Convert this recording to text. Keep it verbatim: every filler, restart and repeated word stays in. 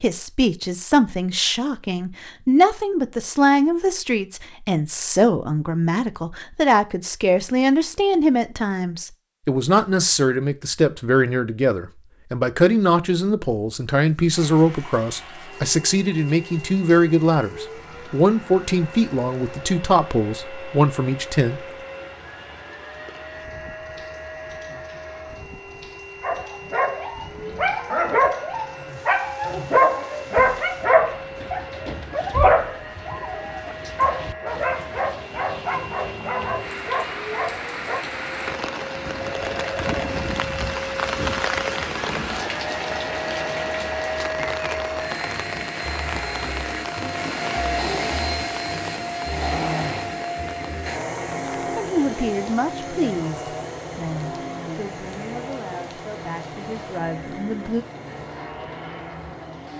His speech is something shocking, nothing but the slang of the streets, and so ungrammatical that I could scarcely understand him at times." It was not necessary to make the steps very near together, and by cutting notches in the poles and tying pieces of rope across, I succeeded in making two very good ladders, one fourteen feet long with the two top poles, one from each tent. Appeared much pleased. Then the woman was allowed to go back to his rug, and the blue